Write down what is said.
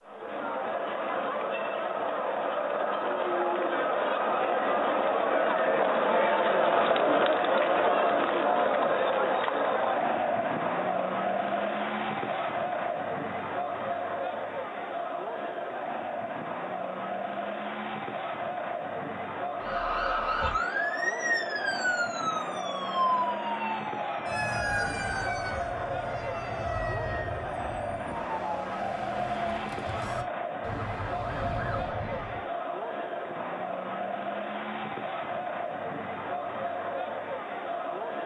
(no speech)